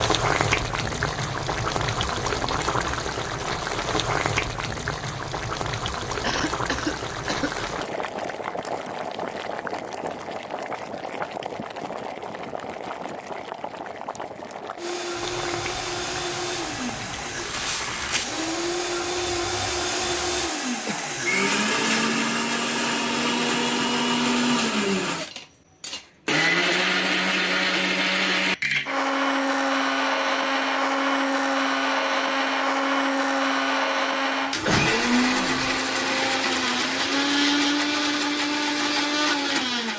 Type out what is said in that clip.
(no speech)